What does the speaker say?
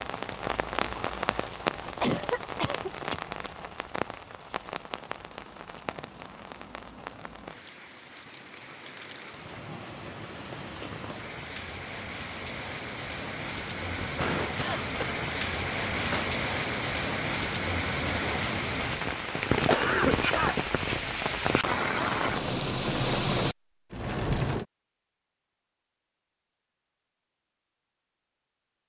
(no speech)